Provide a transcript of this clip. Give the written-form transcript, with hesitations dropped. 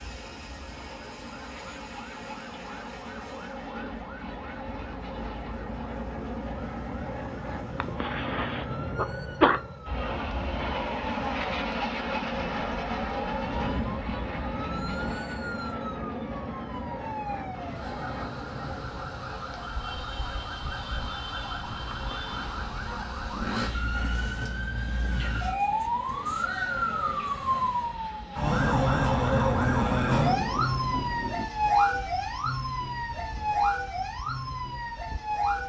(no speech)